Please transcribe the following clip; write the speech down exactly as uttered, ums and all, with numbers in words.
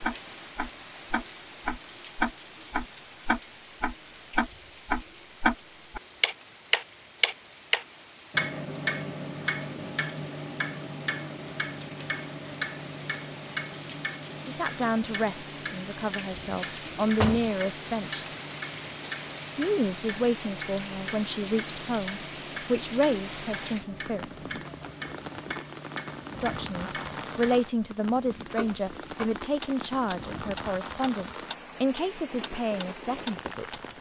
She sat down to rest and recover herself on the nearest bench. News was waiting for her when she reached home, which raised her sinking spirits. Instructions relating to the modest stranger who had taken charge of her correspondence, in case of his paying a second visit,